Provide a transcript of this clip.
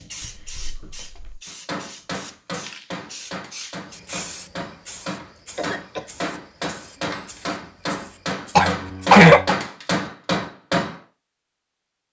(no speech)